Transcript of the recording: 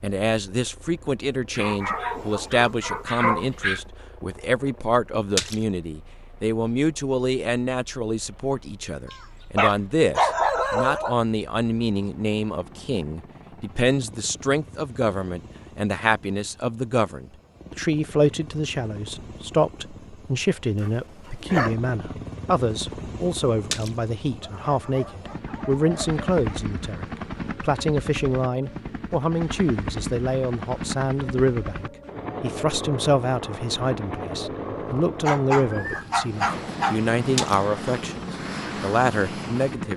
and as this frequent interchange will establish a common interest with every part of the community, they will mutually and naturally support each other. And on this, not on the unmeaning name of king, depends the strength of government and the happiness of the governed. The tree floated to the shallows, stopped, and shifted in a peculiar manner. Others, also overcome by the heat and half-naked, were rinsing clothes in the Terek, plaiting a fishing line, or humming tunes as they lay on the hot sand of the riverbank. He thrust himself out of his hiding place and looked along the river but could see nothing. Uniting our affections, the latter negative